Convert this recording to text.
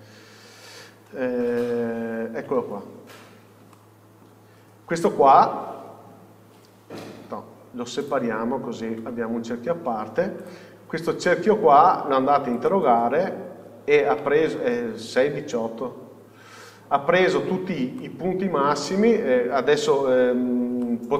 Eccolo qua. Questo qua, no, lo separiamo così abbiamo un cerchio a parte. Questo cerchio qua lo andate a interrogare e ha preso 6,18. Ha preso tutti i punti massimi, adesso